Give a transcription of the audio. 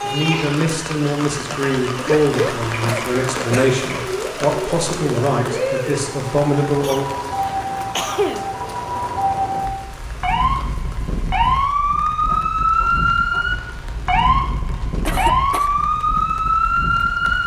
Neither Mr. nor Mrs. Green called upon him for an explanation. What possible right had this abominable old...